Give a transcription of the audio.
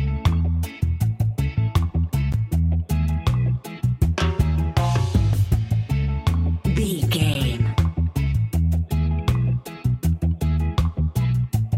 (no speech)